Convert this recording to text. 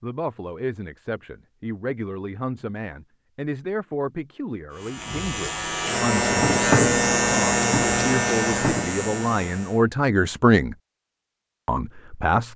The buffalo is an exception. He regularly hunts a man and is therefore peculiarly dangerous, fearful rapidity of a lion or tiger spring. Past